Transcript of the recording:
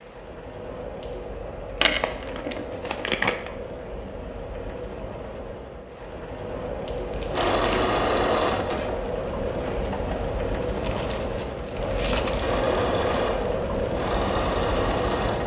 (no speech)